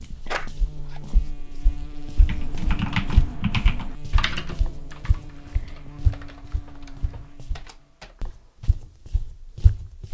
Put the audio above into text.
(no speech)